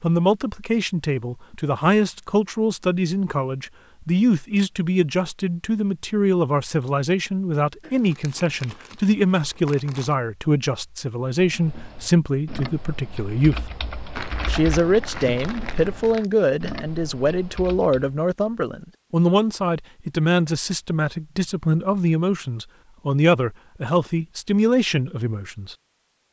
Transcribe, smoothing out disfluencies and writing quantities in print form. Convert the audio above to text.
From the multiplication table to the highest cultural studies in college, the youth is to be adjusted to the material of our civilization without any concession to the emasculating desire to adjust civilization simply to the particular youth. She is a rich dame, pitiful and good, and is wedded to a lord of Northumberland. On the one side, it demands a systematic discipline of the emotions. On the other, a healthy stimulation of emotions.